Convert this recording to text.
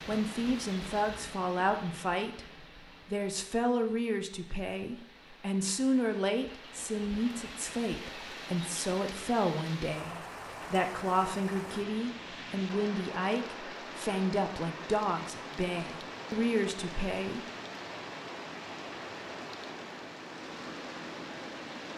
When thieves and thugs fall out and fight, there's fell arrears to pay, and soon or late sin meets its fate, and so it fell one day. That claw-fingered kitty and windy Ike fanged up like dogs at bay, arrears to pay.